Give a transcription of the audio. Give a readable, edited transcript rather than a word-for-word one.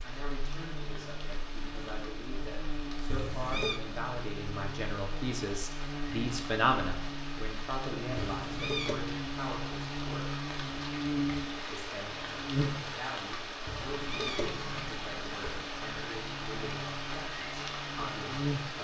I have returned to the subject because I believe that, so far from invalidating my general thesis, these phenomena, when properly analyzed, have afforded powerful support to this thesis. Value will be regained, to use that word, and create living effects, obvious